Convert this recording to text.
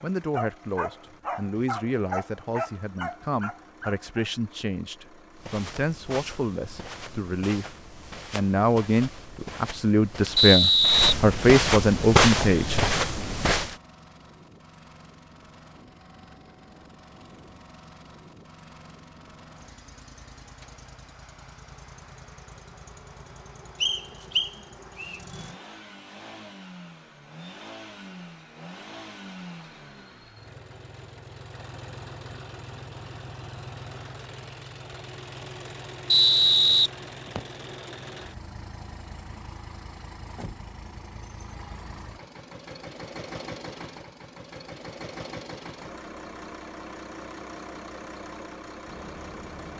When the door had closed and Louise realized that Halsey had not come, her expression changed from tense watchfulness to relief, and now again to absolute despair. Her face was an open page.